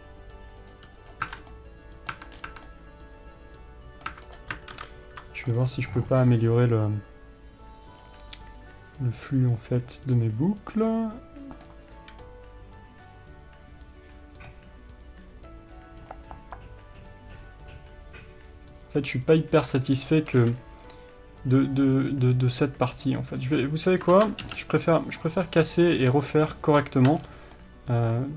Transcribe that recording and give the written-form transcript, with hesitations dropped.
Je vais voir si je peux pas améliorer le flux en fait de mes boucles. En fait, je suis pas hyper satisfait que de cette partie. En fait, vous savez quoi? Je préfère casser et refaire correctement.